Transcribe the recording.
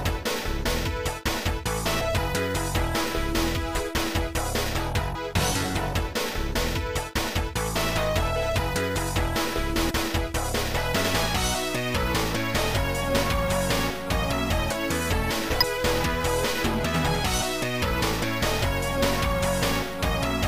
(no speech)